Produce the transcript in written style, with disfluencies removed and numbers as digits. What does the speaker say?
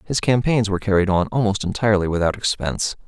His campaigns were carried on almost entirely without expense.